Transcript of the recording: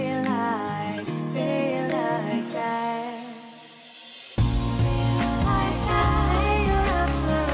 (no speech)